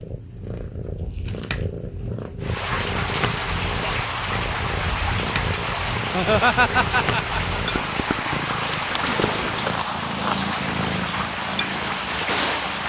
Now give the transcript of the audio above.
(no speech)